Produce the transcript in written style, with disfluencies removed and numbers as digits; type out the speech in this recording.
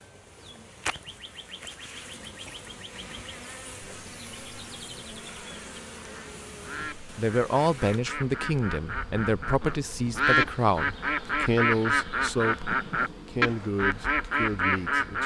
They were all banished from the kingdom, and their property seized by the crown. Candles, soap, canned goods, cured meats,